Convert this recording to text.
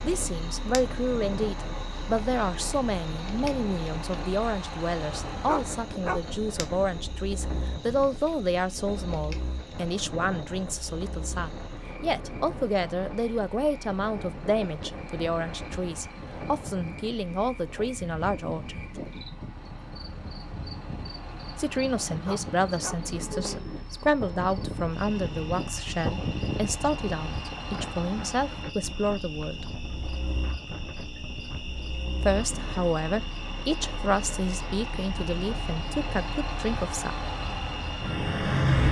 This seems very cruel indeed, but there are so many millions of the orange dwellers, all sucking the juice of orange trees, that although they are so small, and each one drinks so little sap, yet altogether they do a great amount of damage to the orange trees, often killing all the trees in a large orchard. Citrinus and his brothers and sisters scrambled out from under the wax shell and started out, each for himself, to explore the world. First, however, each thrust his beak into the leaf and took a good drink of sap.